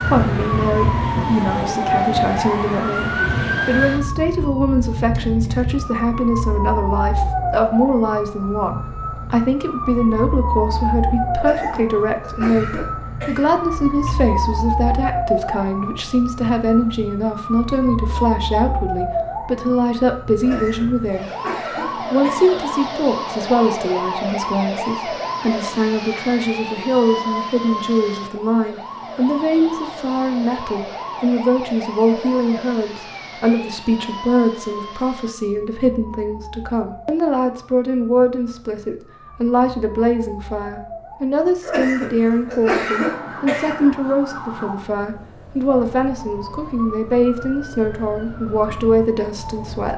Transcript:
Pardon me, Mary, you nicely caricature in the way. But when the state of a woman's affections touches the happiness of another life, of more lives than one, I think it would be the nobler course for her to be perfectly direct and open. The gladness in his face was of that active kind which seems to have energy enough not only to flash outwardly, but to light up busy vision within. One seemed to see thoughts as well as delight in his glances, and he sang of the treasures of the hills and the hidden jewels of the mine, and the veins of fire and metal, and the virtues of all healing herbs, and of the speech of birds, and of prophecy, and of hidden things to come. Then the lads brought in wood and split it, and lighted a blazing fire, and others skinned deer and pork, and set them to roast before the fire, and while the venison was cooking they bathed in the snow-torrent, and washed away the dust and sweat.